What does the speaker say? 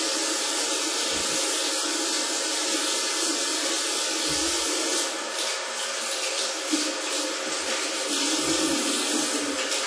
(no speech)